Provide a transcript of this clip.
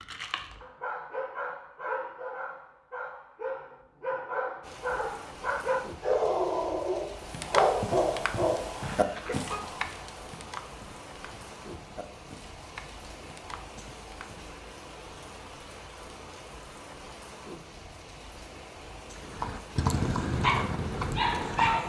(no speech)